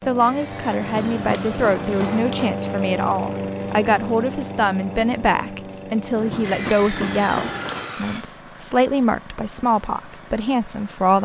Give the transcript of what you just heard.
So long as Cutter had me by the throat there was no chance for me at all. I got hold of his thumb and bent it back until he let go with a yell. Slightly marked by smallpox, but handsome for all